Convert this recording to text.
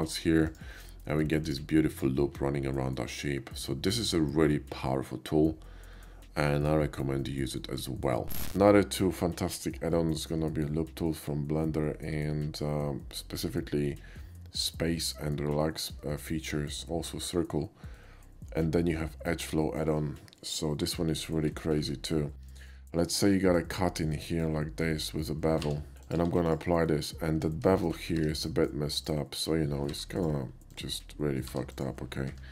here, and we get this beautiful loop running around our shape. So this is a really powerful tool, and I recommend you use it as well. Another two fantastic add-ons is gonna be loop tools from Blender, and specifically space and relax features, also circle. And then you have edge flow add-on. So this one is really crazy too. Let's say you got a cut in here like this with a bevel, and I'm gonna apply this, and that bevel here is a bit messed up, so you know, it's kinda just really fucked up, okay?